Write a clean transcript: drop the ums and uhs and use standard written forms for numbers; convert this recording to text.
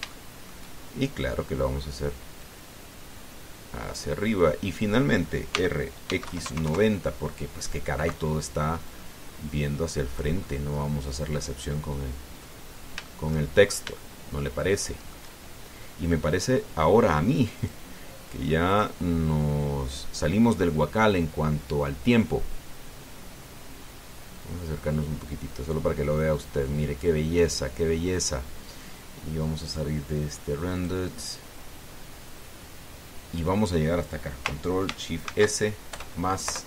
Y claro que lo vamos a hacer hacia arriba. Y finalmente RX90, porque pues que caray, todo está viendo hacia el frente. No vamos a hacer la excepción con el texto, ¿no le parece? Y me parece ahora a mí que ya nos salimos del guacal en cuanto al tiempo. Vamos a acercarnos un poquitito, solo para que lo vea usted. Mire qué belleza, qué belleza. Y vamos a salir de este rendered y vamos a llegar hasta acá. Control Shift S más